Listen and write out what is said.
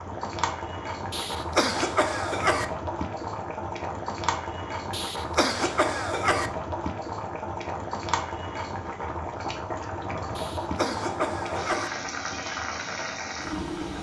(no speech)